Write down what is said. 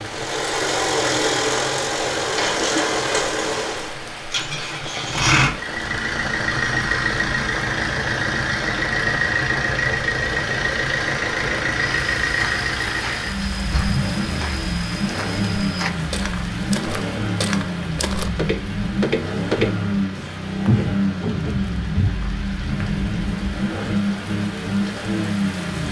(no speech)